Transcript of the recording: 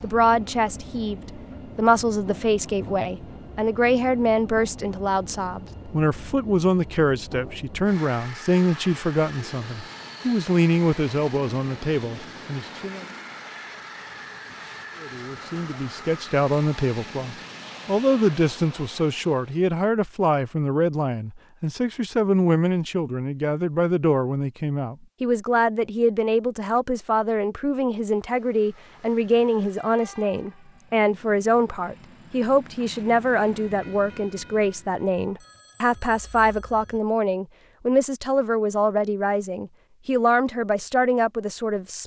The broad chest heaved, the muscles of the face gave way, and the gray-haired man burst into loud sobs. When her foot was on the carriage step, she turned round, saying that she'd forgotten something. He was leaning with his elbows on the table, and his chin up, which seemed to be sketched out on the tablecloth. Although the distance was so short, he had hired a fly from the Red Lion, and 6 or 7 women and children had gathered by the door when they came out. He was glad that he had been able to help his father in proving his integrity and regaining his honest name. And for his own part, he hoped he should never undo that work and disgrace that name. 5:30 in the morning, when Mrs. Tulliver was already rising, he alarmed her by starting up with a sort of